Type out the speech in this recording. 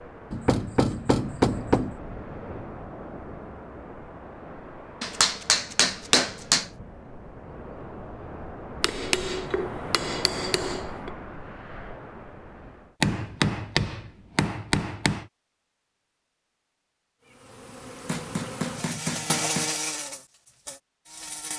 (no speech)